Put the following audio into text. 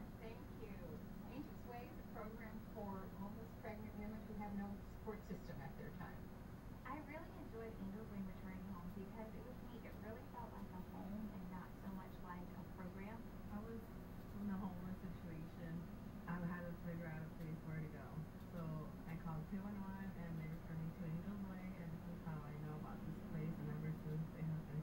Thank you. Angel's Way is a program for almost pregnant women who have no support system at their time. I really enjoyed Angel's Way Maternity Home because it was neat. It really felt like a home and not so much like a program. I was in a homeless situation. I had to figure out a place where to go. So I called 211 and they referred me to Angel's Way, and this is how I know about this place, and ever since it has been